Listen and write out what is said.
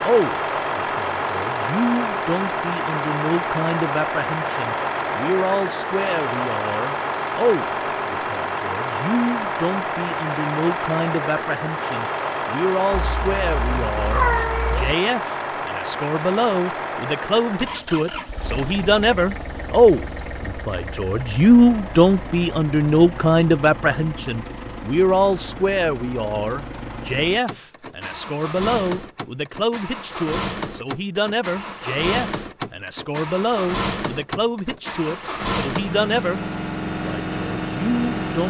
Oh, you don't be under no kind of apprehension. We're all square, we are. Oh, replied George, you don't be under no kind of apprehension. We're all square, we are. JF, and a score below, with a clove hitched to it, so he done ever. Oh, replied George, you don't be under no kind of apprehension. We're all square, we are. JF, and a score below, with a clove hitched to it, so he done ever. JF, and a score below, with a clove hitched to it, so he done ever. Replied George, you don't